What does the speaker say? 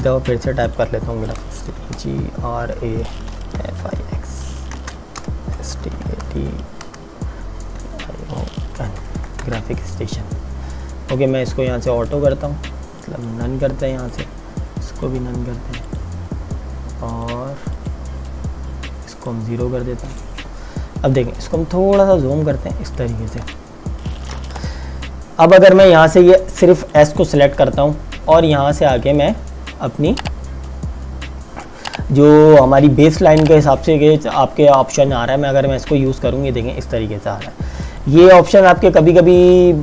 तो फिर से टाइप कर लेता हूँ ग्राफिक्स ग्राफिक स्टेशन। ओके, मैं इसको यहाँ से ऑटो करता हूँ, मतलब नन करते हैं, यहाँ से इसको भी नन करते हैं और इसको हम 0 कर देते हैं। अब देखें, इसको हम थोड़ा सा जूम करते हैं इस तरीके से। अब अगर मैं यहाँ से ये सिर्फ S को सिलेक्ट करता हूँ और यहाँ से आके मैं अपनी जो हमारी बेस लाइन के हिसाब से आपके ऑप्शन आ रहा है, मैं इसको यूज़ करूँगी, देखें इस तरीके से आ रहा है। ये ऑप्शन आपके कभी कभी